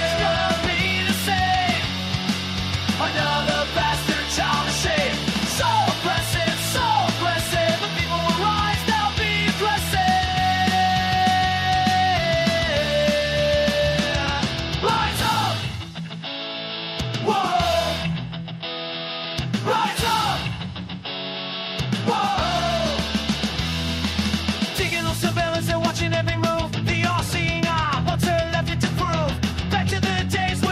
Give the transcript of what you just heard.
(no speech)